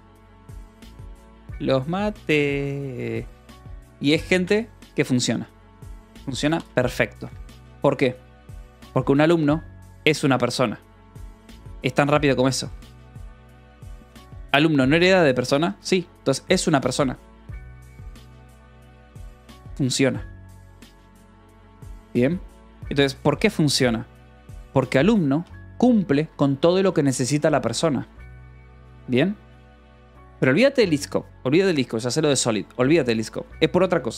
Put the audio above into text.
Los mate. Y es gente que funciona. Funciona perfecto. ¿Por qué? Porque un alumno es una persona. Es tan rápido como eso. ¿Alumno no hereda de persona? Sí. Entonces es una persona. Funciona. Bien. Entonces, ¿por qué funciona? Porque alumno cumple con todo lo que necesita la persona. Bien. Pero olvídate del ISCOP. Olvídate del ISCOP. Ya sé lo de Solid. Olvídate del ISCOP. Es por otra cosa.